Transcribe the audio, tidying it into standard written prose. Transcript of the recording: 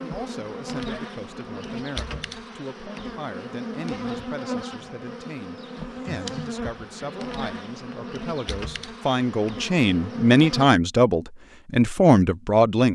also ascended the coast of North America to a point higher than any of his predecessors had attained, and discovered several islands and archipelagos, fine gold chain, many times doubled, and formed of broad links.